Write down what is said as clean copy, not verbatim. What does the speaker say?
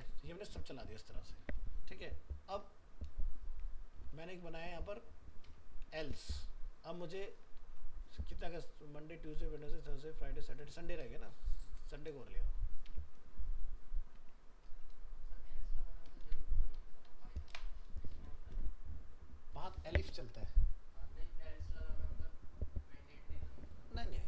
तो ये हमने सब चला दिया इस तरह से, ठीक है। अब मैंने एक बनाया यहाँ पर एल्स, अब मुझे कितना का Monday Tuesday Wednesday Thursday Friday Saturday Sunday रहेगा ना, संडे को कर लिया। वहाँ एलिफ चलता है, नहीं